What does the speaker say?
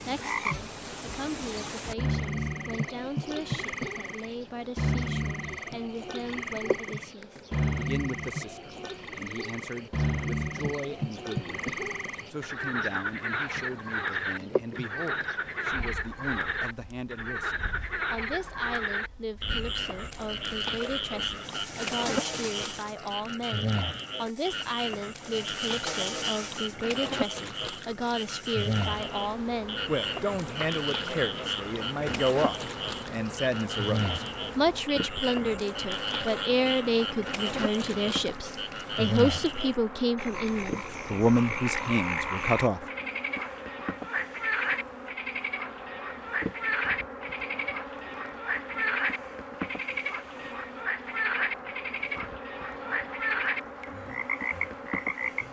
Next day, the company of the Phaeacians went down to a ship that lay by the seashore, and with them went Odysseus. "Begin with the sister." And he answered, "With joy and good will." So she came down, and he showed me her hand, and behold, she was the owner of the hand and wrist. On this island lived Calypso of the braided tresses, a goddess feared by all men. On this island lived Calypso of the braided tresses, a goddess feared by all men. Well, don't handle it carelessly, it might go off. And sadness arose. Much rich plunder they took, but ere they could return to their ships, a host of people came from inland. The woman whose hands were cut off.